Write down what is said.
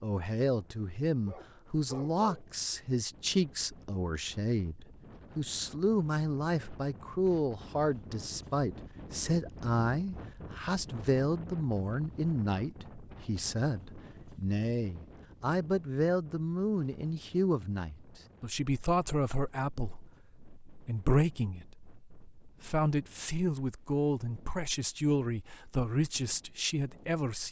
O hail to him whose locks his cheeks o'ershade, Who slew my life by cruel hard despite. Said I, "Hast veiled the morn in night?" He said, "Nay, I but veiled the moon in hue of night." So she bethought her of her apple, and breaking it, found it filled with gold and precious jewelry, the richest she had ever seen.